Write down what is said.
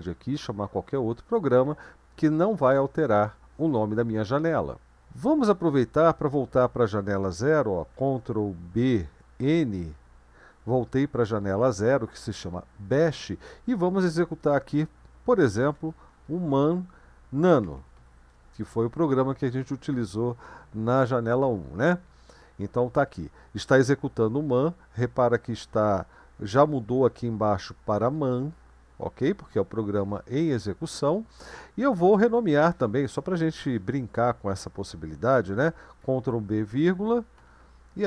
aqui, chamar qualquer outro programa que não vai alterar o nome da minha janela. Vamos aproveitar para voltar para a janela 0, ó, Ctrl B, N, voltei para a janela 0, que se chama Bash, e vamos executar aqui, por exemplo, o man nano, que foi o programa que a gente utilizou na janela 1, né? Então está aqui, está executando o man, repara que já mudou aqui embaixo para man, ok? Porque é o programa em execução. E eu vou renomear também, só para a gente brincar com essa possibilidade, né? Ctrl B, vírgula, e